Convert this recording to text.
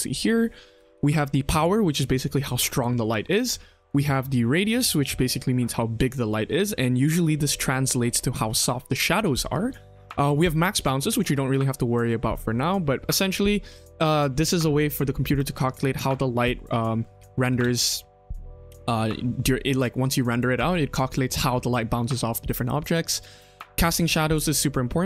Here we have the power, which is basically how strong the light is. We have the radius, which basically means how big the light is, and usually this translates to how soft the shadows are. We have max bounces, which you don't really have to worry about for now, but essentially this is a way for the computer to calculate how the light renders. Like once you render it out, it calculates how the light bounces off the different objects. Casting shadows is super important.